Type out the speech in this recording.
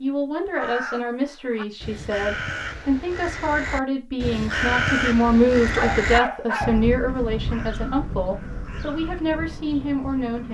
You will wonder at us and our mysteries, she said, and think us hard-hearted beings not to be more moved at the death of so near a relation as an uncle, but we have never seen him or known him.